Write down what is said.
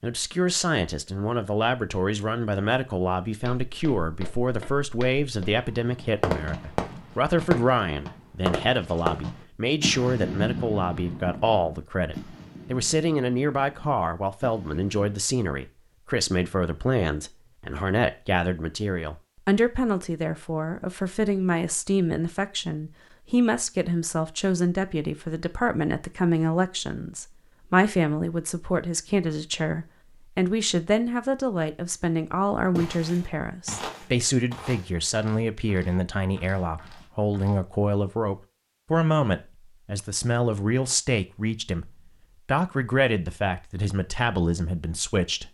An obscure scientist in one of the laboratories run by the medical lobby found a cure before the first waves of the epidemic hit America. Rutherford Ryan, then head of the lobby, made sure that medical lobby got all the credit. They were sitting in a nearby car while Feldman enjoyed the scenery. Chris made further plans, and Harnett gathered material. Under penalty, therefore, of forfeiting my esteem and affection, he must get himself chosen deputy for the department at the coming elections. My family would support his candidature, and we should then have the delight of spending all our winters in Paris. A suited figure suddenly appeared in the tiny airlock, holding a coil of rope. For a moment, as the smell of real steak reached him, Doc regretted the fact that his metabolism had been switched